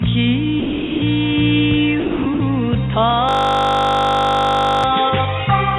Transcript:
(no speech)